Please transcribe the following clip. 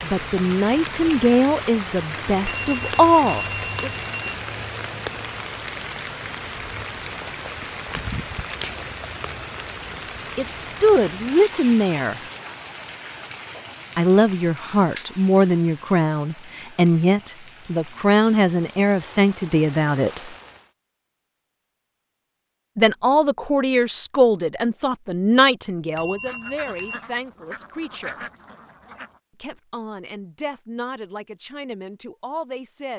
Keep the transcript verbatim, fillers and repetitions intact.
But the nightingale is the best of all. It's It stood written there. I love your heart more than your crown, and yet the crown has an air of sanctity about it. Then all the courtiers scolded and thought the nightingale was a very thankless creature. Kept on, and Death nodded like a Chinaman to all they said.